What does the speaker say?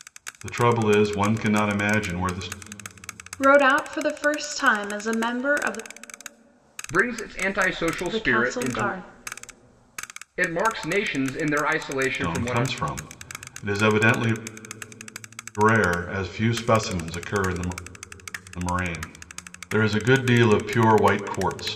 The trouble is, one cannot imagine where this wrote out for the first time as a member of the brings its antisocial spirit into it marks nations in their isolation from what comes from. It is evidently rare, as few specimens occur in the moraine. There is a good deal of pure white quartz.